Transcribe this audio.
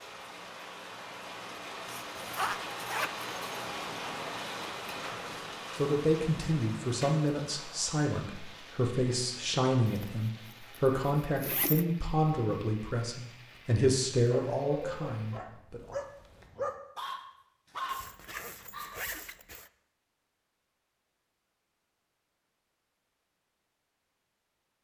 So that they continued for some minutes silent, her face shining at him, her contact imponderably pressing, and his stare all kind, but all.